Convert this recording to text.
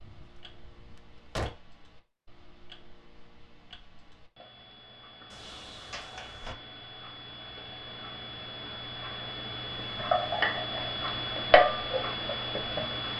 (no speech)